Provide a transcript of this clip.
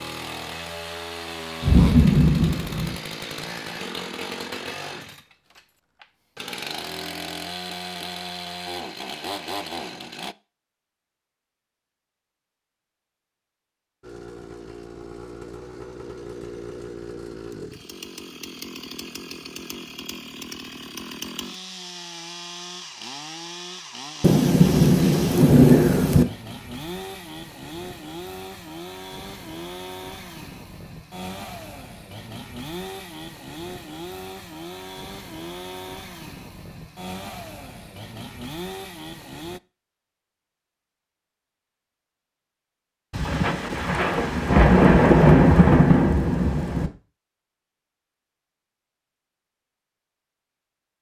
(no speech)